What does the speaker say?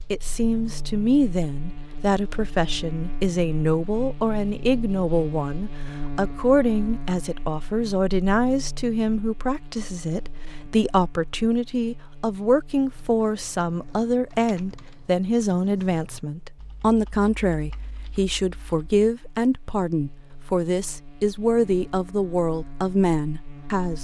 It seems to me, then, that a profession is a noble or an ignoble one, according as it offers or denies to him who practices it the opportunity of working for some other end than his own advancement. On the contrary, he should forgive and pardon, for this is worthy of the world of man. Has